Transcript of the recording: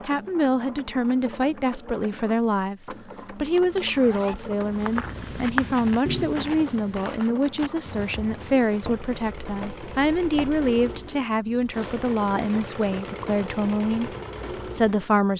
Cap'n Bill had determined to fight desperately for their lives, but he was a shrewd old sailorman, and he found much that was reasonable in the witch's assertion that fairies would protect them. "I am indeed relieved to have you interpret the law in this way," declared Tourmaline. Said the farmer's